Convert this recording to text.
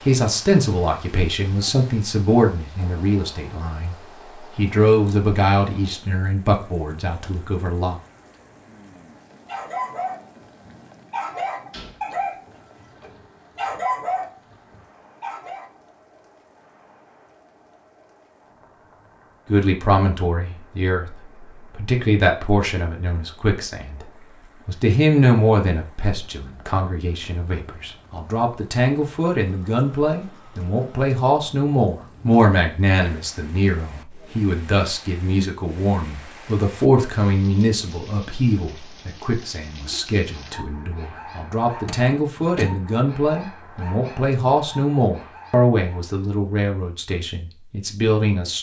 His ostensible occupation was something subordinate in the real estate line. He drove the beguiled Easterner in buckboards out to look over lots. Goodly Promontory, the earth, particularly that portion of it known as quicksand, was to him no more than a pestilent congregation of vapors. I'll drop the tanglefoot and the gunplay, and won't play hoss no more. More magnanimous than Nero, he would thus give musical warning of the forthcoming municipal upheaval that quicksand was scheduled to endure. I'll drop the tanglefoot and the gunplay, and won't play hoss no more. Far away was the little railroad station, its building a